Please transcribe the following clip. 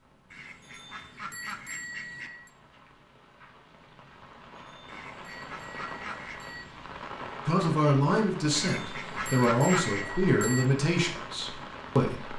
Because of our line of descent, there are also clear limitations.